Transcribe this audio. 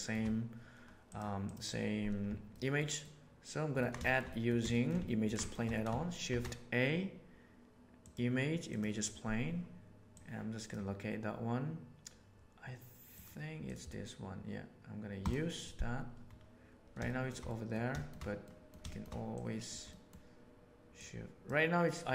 same image. So I'm gonna add using images plane add-on, Shift A, images plane, and I'm just gonna locate that one. I think it's this one. Yeah, I'm gonna use that. Right now it's over there, but you can always shift. Right now it's